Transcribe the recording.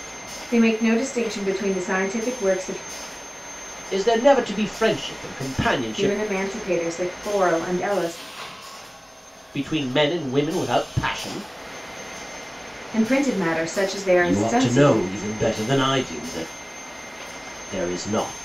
They make no distinction between the scientific works of... Is there never to be friendship and companionship? Human emancipators like Forel and Ellis. Between men and women without passion? In printed matter, such as they are insensible. You ought to know even better than I do that there is not.